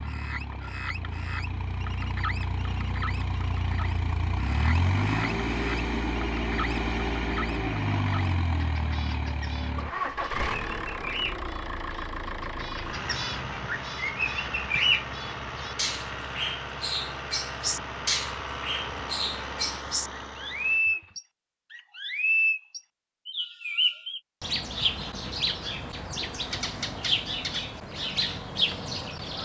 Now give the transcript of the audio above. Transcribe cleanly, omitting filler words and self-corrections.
(no speech)